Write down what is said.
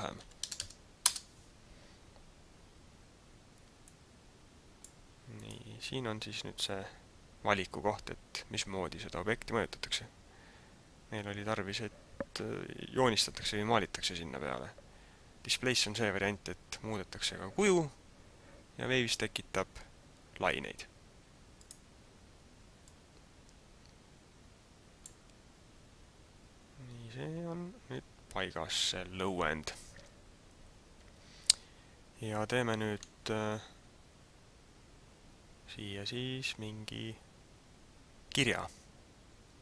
hem. Nii, siin on siis nüüd see valiku koht, et mismoodi seda objekti mõjutatakse. Meil oli tarvis, et joonistatakse või maalitakse sinna peale. Displays on see variant, et muudetakse ka kuju ja Waves tekitab laineid. Nii, see on nüüd paigas see low end. Ja teeme nüüd siia siis mingi kirja.